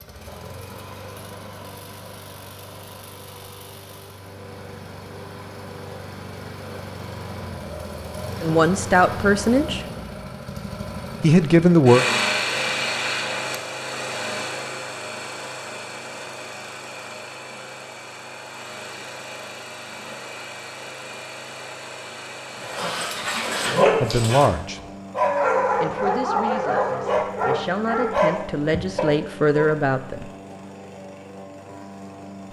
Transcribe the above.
And one stout personage? He had given the work. Had been large. And for this reason, I shall not attempt to legislate further about them.